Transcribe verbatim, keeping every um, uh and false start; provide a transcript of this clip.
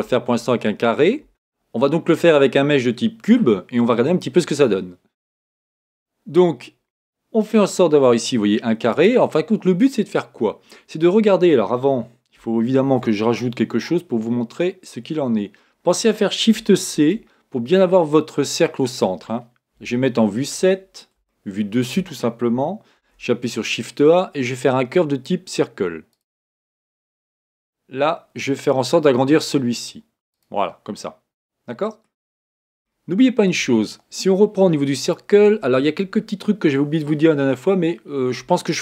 On va faire pour l'instant avec un carré. On va donc le faire avec un mesh de type cube et on va regarder un petit peu ce que ça donne. Donc, on fait en sorte d'avoir ici, vous voyez, un carré. Enfin, écoute, le but, c'est de faire quoi? C'est de regarder. Alors avant, il faut évidemment que je rajoute quelque chose pour vous montrer ce qu'il en est. Pensez à faire Shift C pour bien avoir votre cercle au centre. Hein. Je vais mettre en vue sept, vue dessus tout simplement. J'appuie sur Shift A et je vais faire un curve de type circle. Là, je vais faire en sorte d'agrandir celui-ci. Voilà, comme ça. D'accord? N'oubliez pas une chose, si on reprend au niveau du circle, alors il y a quelques petits trucs que j'ai oublié de vous dire la dernière fois, mais euh, je pense que je